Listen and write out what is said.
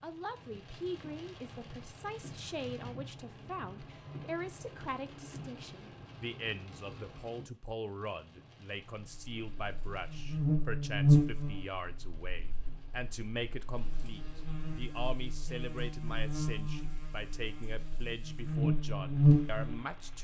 A lovely pea green is the precise shade on which to found aristocratic distinction. The ends of the pole-to-pole rod lay concealed by brush, perchance 50 yards away. And to make it complete, the army celebrated my ascension by taking a pledge before John. We are much